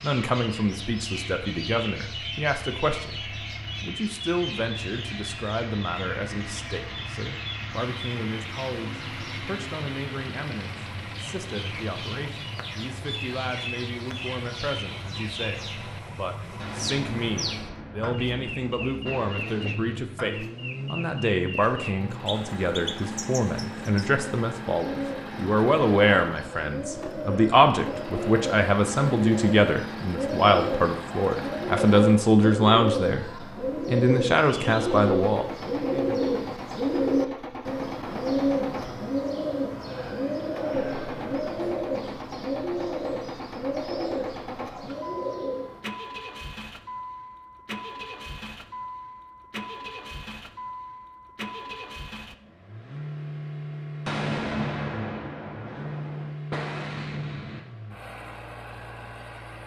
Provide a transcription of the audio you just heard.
None coming from the speechless deputy governor, he asked a question. Would you still venture to describe the matter as a mistake, sir? Barbicane and his colleagues, perched on a neighboring eminence, assisted at the operation. These 50 lads may be lukewarm at present, as you say, but sink me, they'll be anything but lukewarm if there's a breach of faith. On that day, Barbicane called together his foremen and addressed them as follows. You are well aware, my friends, of the object with which I have assembled you together in this wild part of Florida. Half a dozen soldiers lounge there, and in the shadows cast by the wall,